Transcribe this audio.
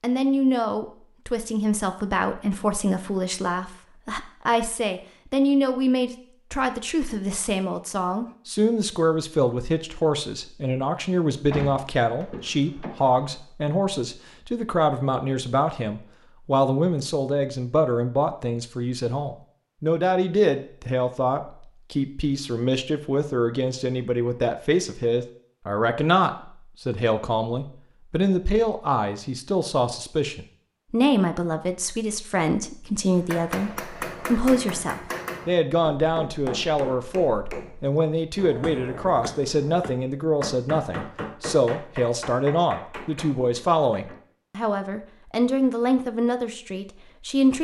And then twisting himself about and forcing a foolish laugh. I say, then we may try the truth of this same old song. Soon the square was filled with hitched horses, and an auctioneer was bidding off cattle, sheep, hogs, and horses to the crowd of mountaineers about him, while the women sold eggs and butter and bought things for use at home. No doubt he did, Hale thought, keep peace or mischief with or against anybody with that face of his. I reckon not, said Hale calmly, but in the pale eyes he still saw suspicion. Nay, my beloved, sweetest friend, continued the other, compose yourself. They had gone down to a shallower ford, and when they two had waded across, they said nothing and the girl said nothing. So Hale started on, the two boys following. However, entering the length of another street, she entreated